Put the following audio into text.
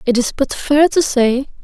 It is but fair to say